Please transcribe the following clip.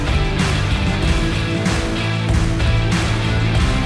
(no speech)